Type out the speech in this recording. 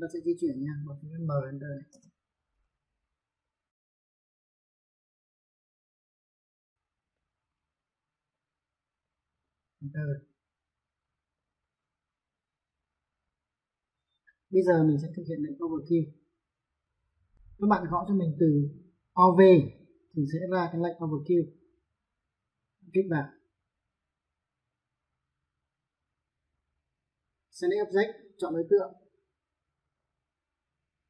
Nó sẽ di chuyển nha, bật phím M Enter này. Enter. Bây giờ mình sẽ thực hiện lệnh overkill. Các bạn gõ cho mình từ OV thì sẽ ra cái lệnh overkill. Kích vào. Select object, chọn đối tượng.